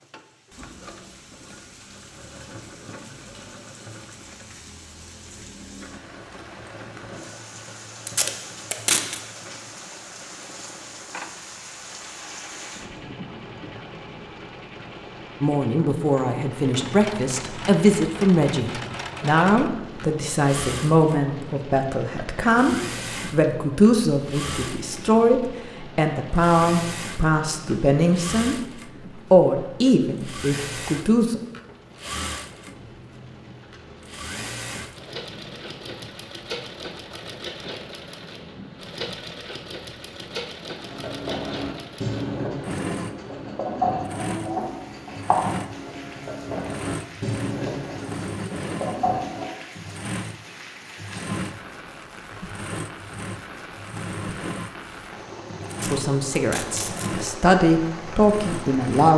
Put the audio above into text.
Morning before I had finished breakfast, a visit from Reggie. Now, the decisive moment of battle had come, when Kutuzov would be destroyed and the power passed to Bennigsen, or even if Kutuzov. For some cigarettes, study, talking in a loud